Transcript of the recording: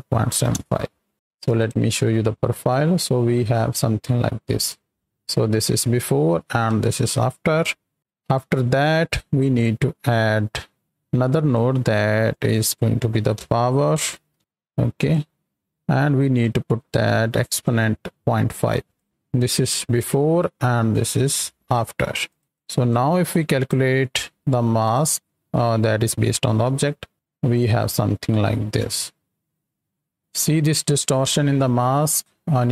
0.75. So let me show you the profile. So we have something like this. So this is before and this is after. After that, we need to add another node that is going to be the power. Okay, and we need to put that exponent 0.5. This is before and this is after. So now if we calculate the mass that is based on the object, we have something like this. See this distortion in the mask